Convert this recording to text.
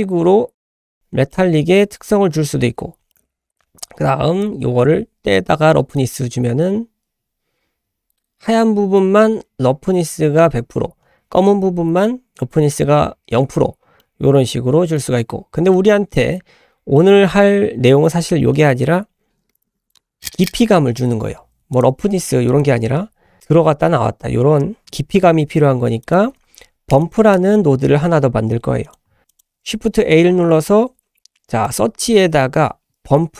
식으로 메탈릭의 특성을 줄 수도 있고, 그 다음 요거를 떼다가 러프니스 주면은 하얀 부분만 러프니스가 100%, 검은 부분만 러프니스가 0% 요런 식으로 줄 수가 있고, 근데 우리한테 오늘 할 내용은 사실 요게 아니라 깊이감을 주는 거예요. 뭐 러프니스 요런 게 아니라 들어갔다 나왔다 요런 깊이감이 필요한 거니까 범프라는 노드를 하나 더 만들 거예요. Shift A를 눌러서 자 서치에다가 범프